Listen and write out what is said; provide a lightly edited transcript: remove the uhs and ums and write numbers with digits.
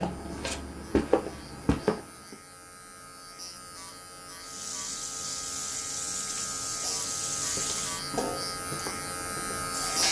(no speech)